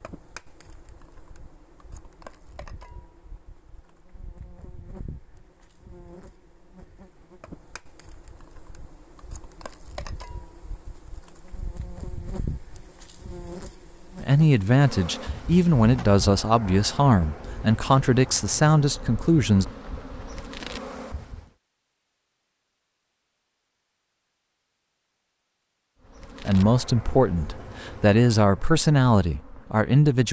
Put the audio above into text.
any advantage, even when it does us obvious harm, and contradicts the soundest conclusions. And most important, that is our personality, our individuality.